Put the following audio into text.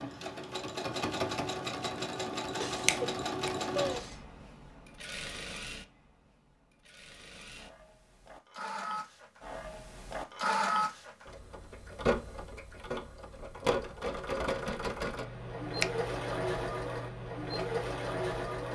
(no speech)